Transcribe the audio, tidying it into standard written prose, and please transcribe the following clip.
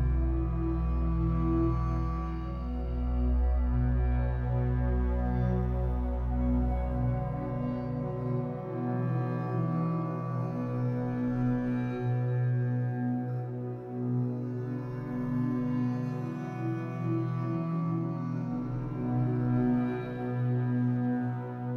(no speech)